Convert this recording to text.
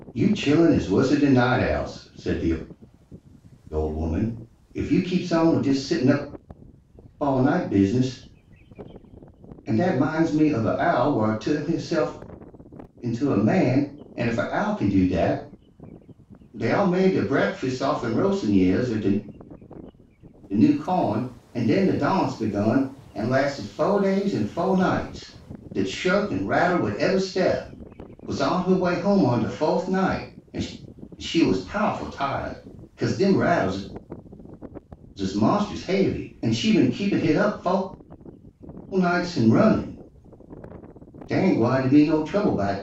"You chillin' as wuss as the night owls," said the old woman. "If you keeps on with this sitting up all night business. And that minds me of an owl where it turned himself into a man, and if an owl can do that, they all made their breakfast off in roasting years or the new corn, and then the dance begun and lasted 4 days and 4 nights. That shook and rattled with every step. Was on her way home on the 4th night, and she was powerful tired, 'cause them rattles just monstrous heavy, and she been keeping it up 4 nights and running. They ain't going to be no trouble by